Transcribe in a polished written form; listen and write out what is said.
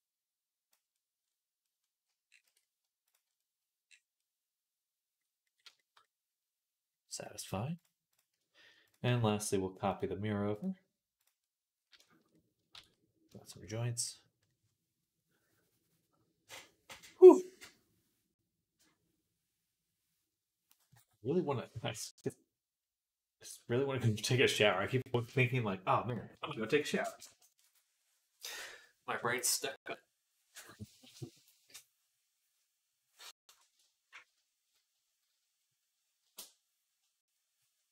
Satisfied. And lastly, we'll copy the mirror over. Got some joints. Whew. Really want to take a shower. I keep thinking like, oh man, I'm gonna go take a shower. My brain's stuck up.